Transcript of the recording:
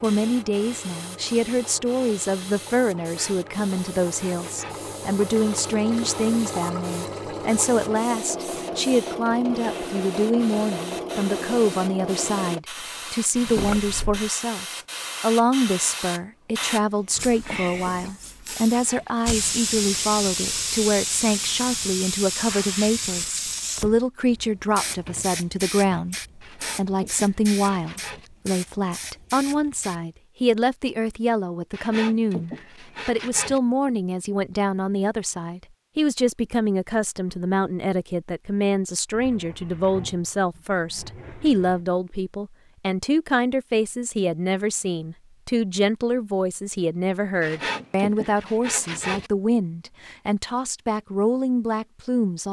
For many days now, she had heard stories of the foreigners who had come into those hills and were doing strange things down there. And so at last, she had climbed up through the dewy morning from the cove on the other side to see the wonders for herself. Along this spur, it traveled straight for a while, and as her eyes eagerly followed it to where it sank sharply into a covert of maples, the little creature dropped of a sudden to the ground, and like something wild, lay flat. On one side, he had left the earth yellow with the coming noon, but it was still morning as he went down on the other side. He was just becoming accustomed to the mountain etiquette that commands a stranger to divulge himself first. He loved old people, and 2 kinder faces he had never seen, 2 gentler voices he had never heard, ran without horses like the wind, and tossed back rolling black plumes